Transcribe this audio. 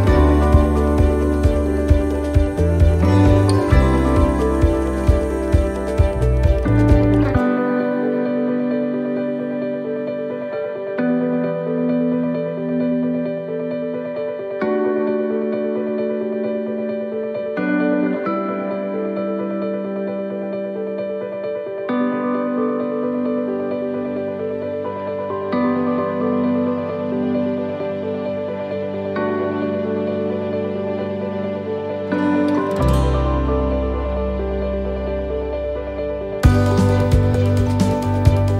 (no speech)